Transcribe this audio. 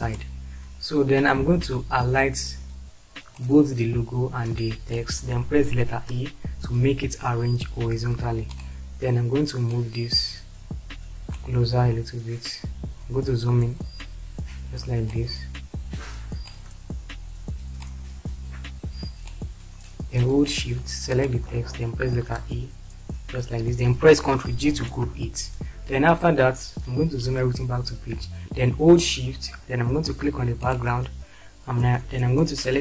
side. So then I'm going to highlight both the logo and the text, then press the letter E to make it arrange horizontally. Then I'm going to move this closer a little bit. I'm going to zoom in just like this, then hold Shift, select the text, then press letter E just like this, then press Ctrl G to group it. Then after that, I'm going to zoom everything back to page, then hold Shift, then I'm going to click on the background, and then I'm going to select